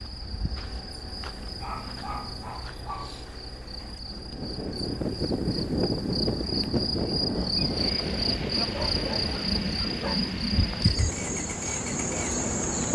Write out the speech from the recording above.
(no speech)